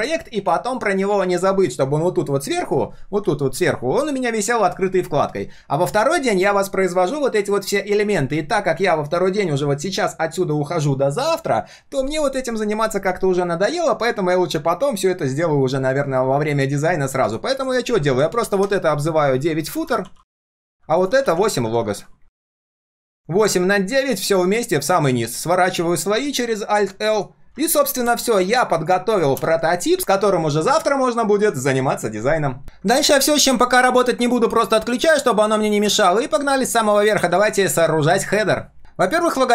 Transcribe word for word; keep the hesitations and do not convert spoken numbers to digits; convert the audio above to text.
проект, и потом про него не забыть, чтобы он вот тут вот сверху, вот тут вот сверху, он у меня висел открытой вкладкой. А во второй день я воспроизвожу вот эти вот все элементы. И так как я во второй день уже вот сейчас отсюда ухожу до завтра, то мне вот этим заниматься как-то уже надоело, поэтому я лучше потом все это сделаю уже, наверное, во время дизайна сразу. Поэтому я что делаю? Я просто вот это обзываю девять футер, а вот это восемь логос. восемь на девять, все вместе в самый низ. Сворачиваю слои через Alt L. И, собственно, все, я подготовил прототип, с которым уже завтра можно будет заниматься дизайном. Дальше я все, с чем пока работать не буду, просто отключаю, чтобы оно мне не мешало. И погнали с самого верха. Давайте сооружать хедер. Во-первых, логотип.